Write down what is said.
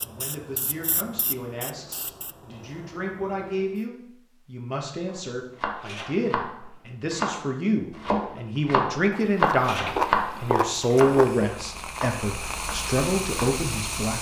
When the vizier comes to you and asks, "Did you drink what I gave you?" you must answer, "I did, and this is for you." And he will drink it and die, and your soul will rest. Effort struggled to open his black